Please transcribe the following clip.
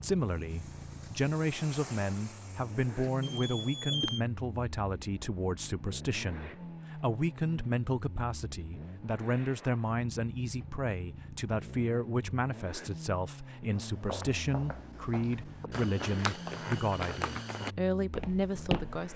Similarly, generations of men have been born with a weakened mental vitality towards superstition, a weakened mental capacity that renders their minds an easy prey to that fear which manifests itself in superstition, creed, religion, the God idea. Early but never saw the ghost